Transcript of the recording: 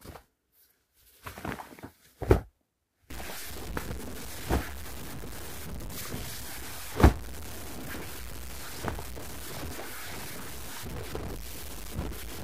(no speech)